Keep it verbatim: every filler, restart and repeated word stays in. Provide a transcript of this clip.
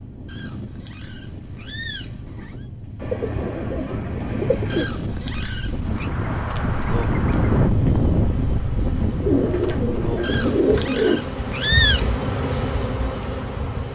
Let's go.